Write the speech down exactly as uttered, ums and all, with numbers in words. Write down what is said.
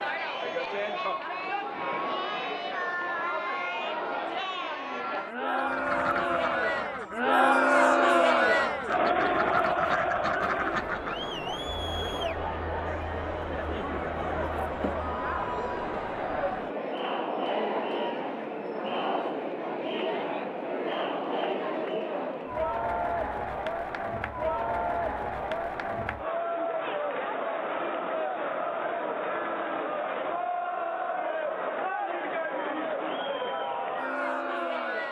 (no speech)